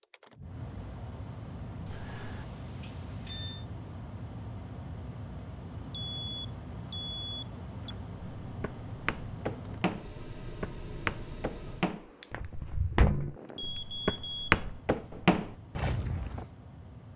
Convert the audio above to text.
(no speech)